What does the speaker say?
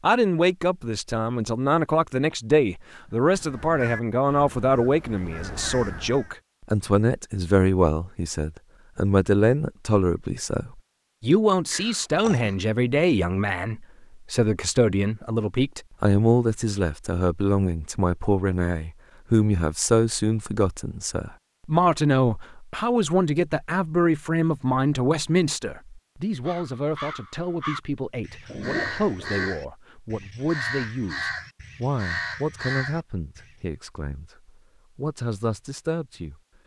I didn't wake up this time until 9 o'clock the next day, the rest of the party having gone off without awakening me as a sort of joke. Antoinette is very well, he said, and Madeleine tolerably so. You won't see Stonehenge every day, young man, said the custodian, a little piqued. I am all that is left to her belonging to my poor Renée, whom you have so soon forgotten, sir. Martineau, how is one to get the Avebury frame of mind to Westminster? These walls of earth ought to tell what these people ate, what clothes they wore, what woods they used. Why, what can have happened? He exclaimed. What has thus disturbed you?